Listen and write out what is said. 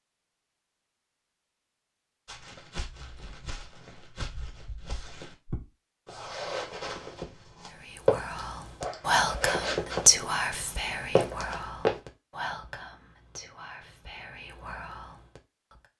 Welcome to our fairy world. Welcome to our fairy world.